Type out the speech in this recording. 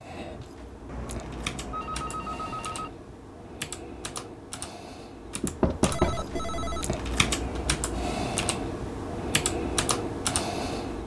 (no speech)